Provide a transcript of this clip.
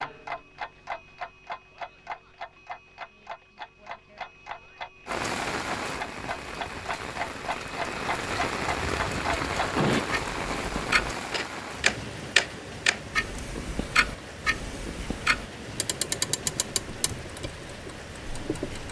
(no speech)